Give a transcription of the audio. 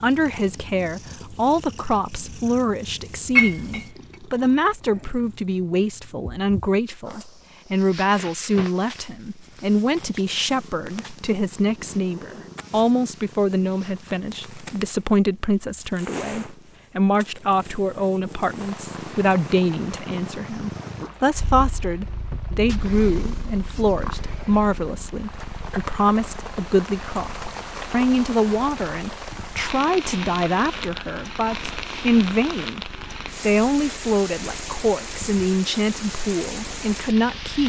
Under his care, all the crops flourished exceedingly, but the master proved to be wasteful and ungrateful, and Rubezahl soon left him and went to be shepherd to his next neighbor. Almost before the gnome had finished, the disappointed princess turned away and marched off to her own apartments without deigning to answer him. Thus fostered, they grew and flourished marvelously and promised a goodly crop. Sprang into the water and tried to dive after her, but in vain. They only floated like corks in the enchanted pool and could not keep